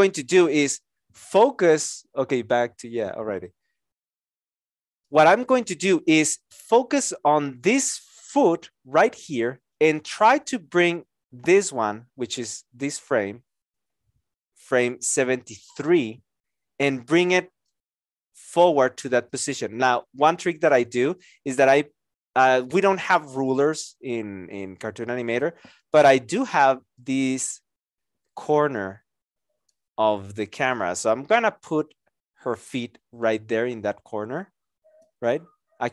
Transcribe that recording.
going to do is focus. Okay, back to, yeah, already. What I'm going to do is focus on this foot right here and try to bring this one, which is this frame 73, and bring it forward to that position. Now, one trick that I do is that we don't have rulers in Cartoon Animator, but I do have this corner of the camera. So I'm gonna put her feet right there in that corner, right?